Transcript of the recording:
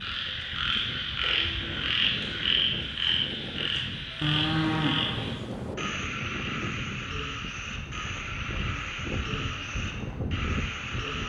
(no speech)